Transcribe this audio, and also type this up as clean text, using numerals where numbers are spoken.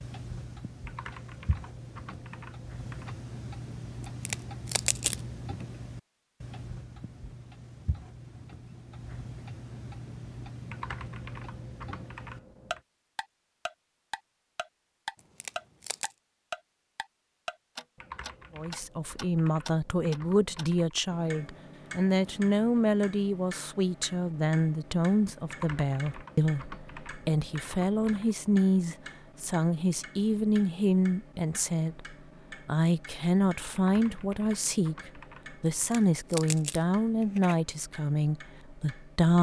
Voice of a mother to a good dear child, and that no melody was sweeter than the tones of the bell. And he fell on his knees, sung his evening hymn, and said, "I cannot find what I seek. The sun is going down and night is coming. The dark